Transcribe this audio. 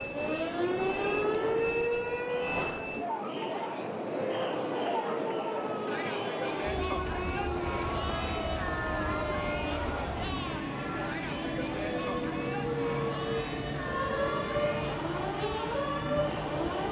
(no speech)